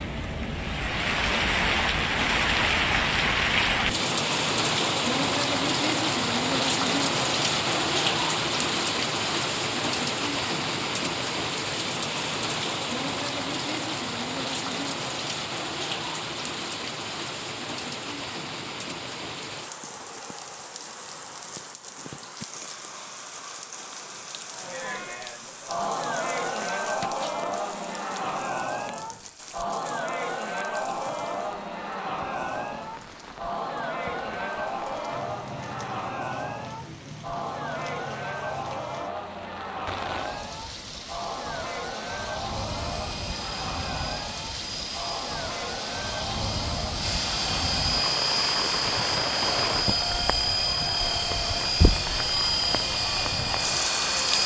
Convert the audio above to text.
(no speech)